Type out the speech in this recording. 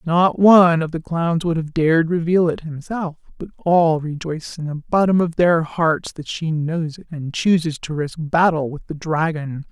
Not one of the clowns would have dared reveal it himself, but all rejoice in the bottom of their hearts that she knows it and chooses to risk battle with the dragon,